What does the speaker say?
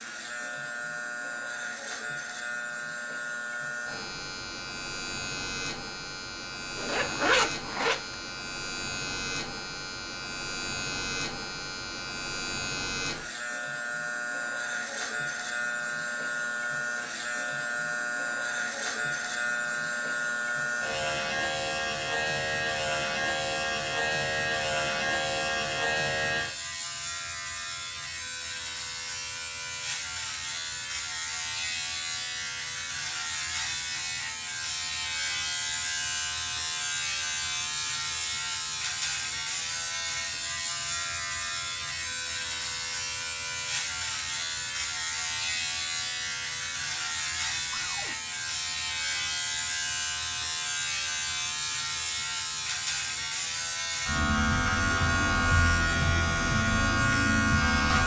(no speech)